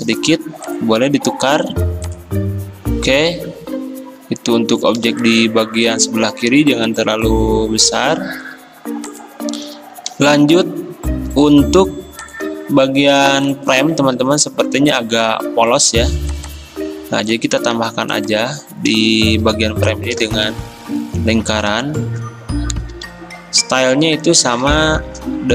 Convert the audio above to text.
sedikit, boleh ditukar. Oke, itu untuk objek di bagian sebelah kiri, jangan terlalu besar. Lanjut untuk bagian frame teman-teman, sepertinya agak polos ya. Nah, jadi kita tambahkan aja di bagian frame ini dengan lingkaran. Stylenya itu sama